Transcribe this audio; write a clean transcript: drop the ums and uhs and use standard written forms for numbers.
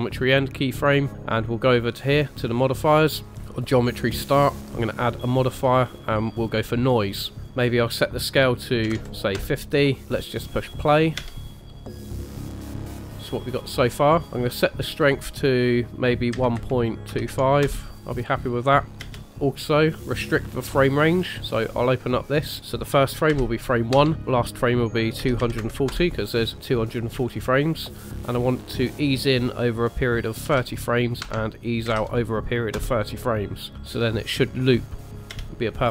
geometry end keyframe, and we'll go over to here to the modifiers. On geometry start, I'm going to add a modifier and we'll go for noise. Maybe I'll set the scale to say 50. Let's just push play. That's what we've got so far. I'm going to set the strength to maybe 1.25. I'll be happy with that. Also restrict the frame range, so I'll open up this. So the first frame will be frame 1, last frame will be 240 because there's 240 frames, and I want to ease in over a period of 30 frames and ease out over a period of 30 frames, so then it should loop, be a perfect